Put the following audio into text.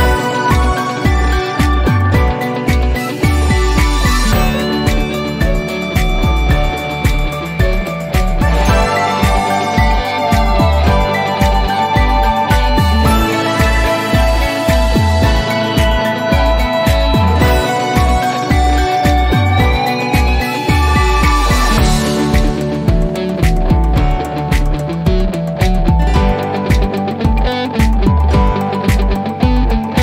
(no speech)